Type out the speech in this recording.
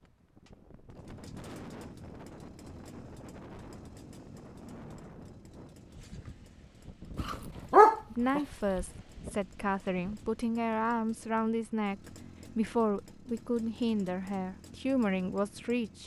Knife first, said Catherine, putting her arms round his neck before we could hinder her. Humoring was rich,